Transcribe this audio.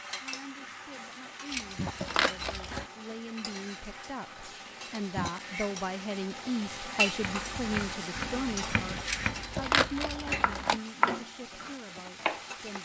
I understood that my Eve was lay in being picked up, and that, though by heading east I should be clinging to the stormy part, I was more likely to meet with the ship hereabouts than